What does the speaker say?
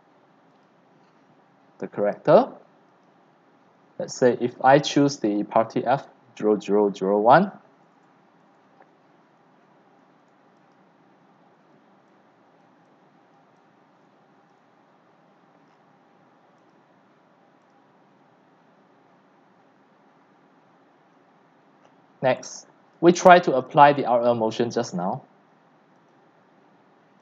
the character. Let's say if I choose the party F0001, next, we try to apply the RL motion just now.